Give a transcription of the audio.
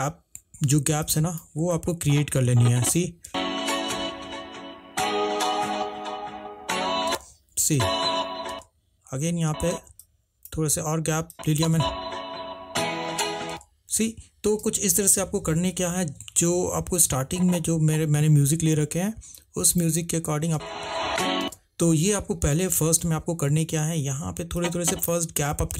जो गैप्स है ना वो आपको क्रिएट कर लेनी है। सी अगेन यहाँ पे थोड़े से और गैप ले लिया मैंने। सी तो कुछ इस तरह से आपको करने क्या है, जो आपको स्टार्टिंग में जो मैंने म्यूज़िक ले रखे हैं उस म्यूज़िक के अकॉर्डिंग आप, तो ये आपको पहले फर्स्ट में आपको करने क्या है, यहाँ पे थोड़े थोड़े से फर्स्ट गैप आप